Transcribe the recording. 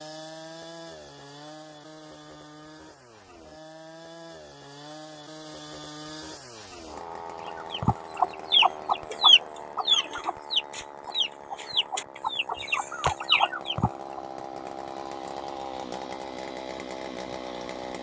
(no speech)